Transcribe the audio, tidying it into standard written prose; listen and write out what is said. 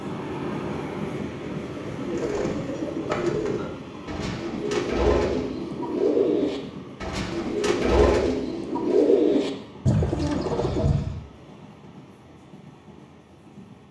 (no speech)